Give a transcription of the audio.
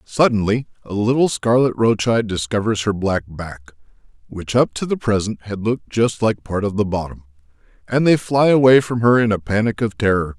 Suddenly, a little scarlet roachide discovers her black back, which up to the present had looked just like part of the bottom, and they fly away from her in a panic of terror.